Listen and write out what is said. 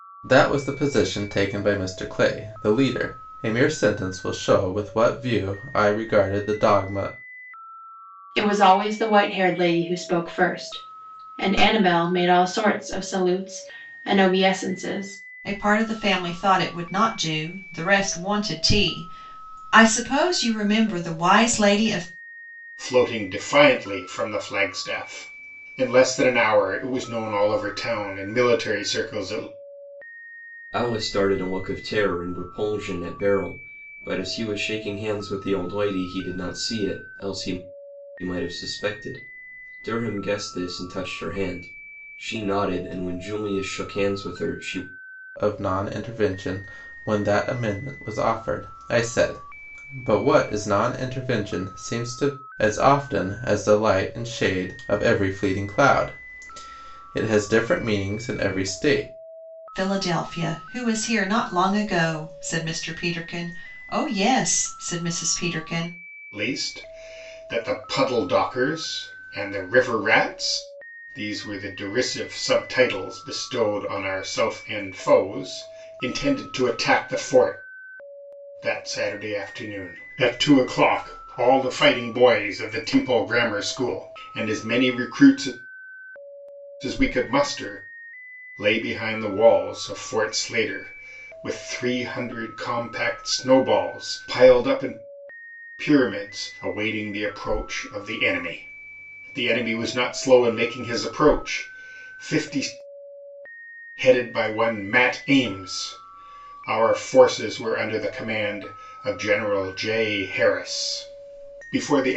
That was the position taken by Mr. Clay, the leader. A mere sentence will show with what view I regarded the dogma. It was always the white-haired lady who spoke first, and Annabel made all sorts of salutes and obeisances. A part of the family thought it would not do, the rest wanted tea. I suppose you remember the wise lady of... floating defiantly from the flagstaff. In less than an hour it was known all over town in military circles that... Alice started a look of terror and repulsion at Beryl, but as he was shaking hands with the old lady he did not see it, else he might have suspected. Durham guessed this and touched her hand. She nodded, and when Julius shook hands with her, she... of non-intervention when that amendment was offered. I said, but what is non-intervention seems to as often as the light and shade of every fleeting cloud. It has different meanings in every state. Philadelphia, who was here not long ago, said Mr. Peterkin. Oh, yes, said Mrs. Peterkin. Least, that the puddle dockers and the river rats, these were the derisive subtitles bestowed on our South End foes, intended to attack the fort that Saturday afternoon. At 2 o'clock, all the fighting boys of the Temple Grammar School, and as many recruits as we could muster, lay behind the walls of Fort Slater, with 300 compact snowballs piled up in pyramids, awaiting the approach of the enemy. The enemy was not slow in making his approach. 50, headed by one Matt Ames. Our forces were under the command of General J. Harris. Before the